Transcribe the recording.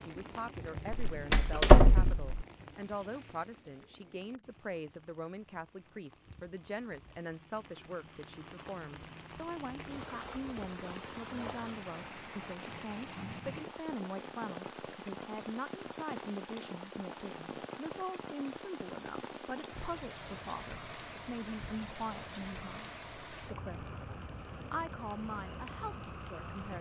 He was popular everywhere in the Belgian capital, and although Protestant, she gained the praise of the Roman Catholic priests for the generous and unselfish work that she performed. So I went and sat in the window, looking down the road, until he came, spick and span in white flannels, with his head not yet dried from the douching he had taken. This all seemed simple enough, but it puzzled the father. It made him unquiet in his mind. The Quaker. I call mine a healthy store compared